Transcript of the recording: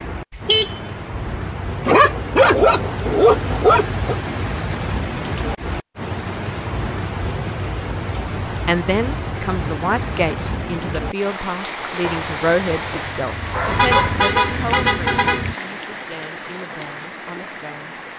And then comes the white gate into the field path leading to Roehead itself. He takes Mrs. Cullen with him, and Mr. stands in the barn on a stand